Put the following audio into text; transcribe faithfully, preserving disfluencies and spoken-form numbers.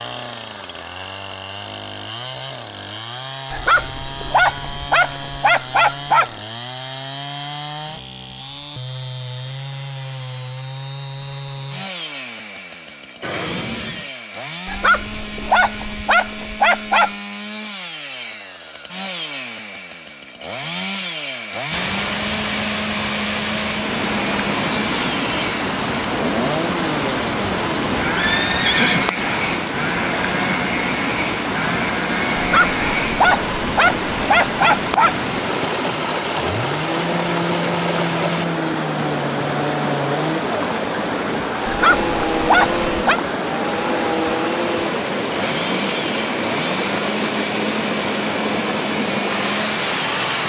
(no speech)